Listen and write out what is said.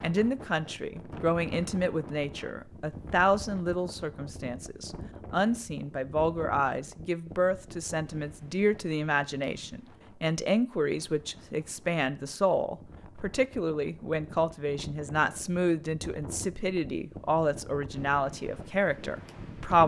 And in the country, growing intimate with nature, 1,000 little circumstances, unseen by vulgar eyes, give birth to sentiments dear to the imagination, and inquiries which expand the soul, particularly when cultivation has not smoothed into insipidity all its originality of character.